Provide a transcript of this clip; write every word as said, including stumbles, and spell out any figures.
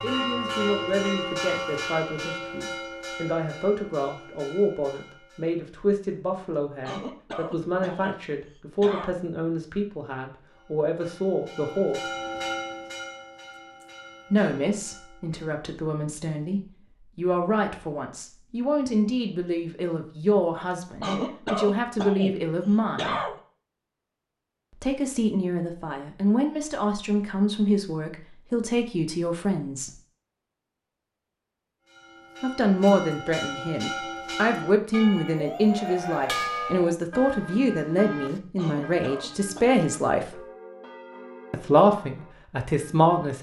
Indians do not readily forget their tribal history, and I have photographed a war bonnet made of twisted buffalo hair that was manufactured before the present owner's people had or ever saw the hawk. No, miss, interrupted the woman sternly. You are right for once. You won't indeed believe ill of your husband, but you'll have to believe ill of mine. Take a seat nearer the fire, and when Mister Ostrom comes from his work, he'll take you to your friends. I've done more than threaten him. I've whipped him within an inch of his life, and it was the thought of you that led me, in my rage, to spare his life. Laughing at his smartness